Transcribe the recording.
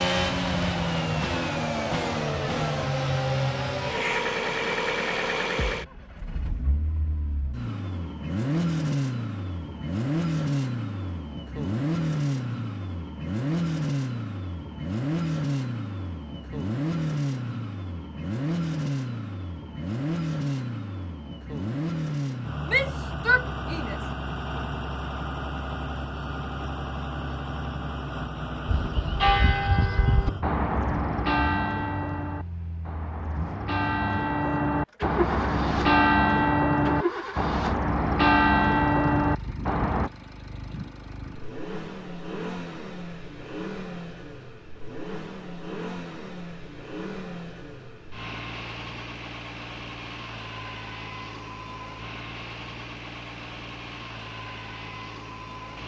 (no speech)